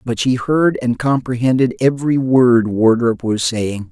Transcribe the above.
but she heard and comprehended every word Wardrop was saying.